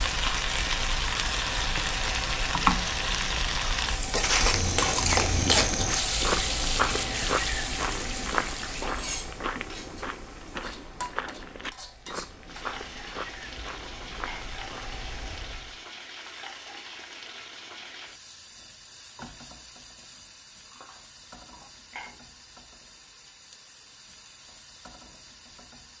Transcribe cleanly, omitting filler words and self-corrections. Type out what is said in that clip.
(no speech)